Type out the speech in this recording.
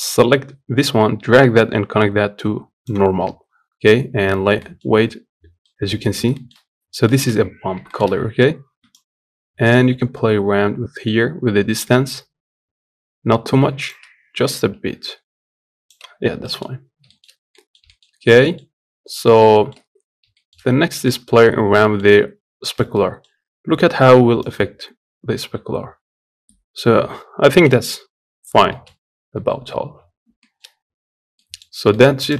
select this one, drag that and connect that to normal. Okay, and wait, as you can see, so this is a bump color. Okay, and you can play around with here with the distance, not too much, just a bit. Yeah, that's fine. Okay, so the next is playing around with the specular. Look at how it will affect the specular. So I think that's fine about all. So that's it